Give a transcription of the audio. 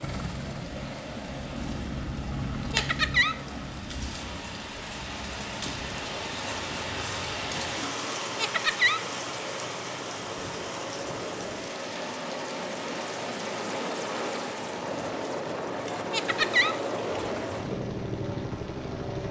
(no speech)